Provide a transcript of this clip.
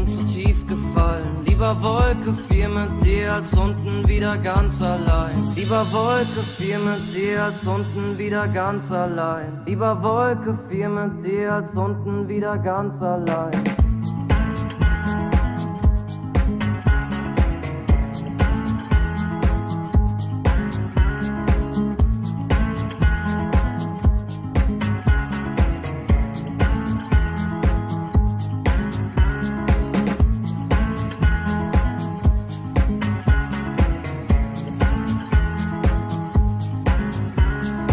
Zu tief gefallen, lieber Wolke 4 mit dir als unten wieder ganz allein. Lieber Wolke 4 mit dir als unten wieder ganz allein. Lieber Wolke 4 mit dir als unten wieder ganz allein.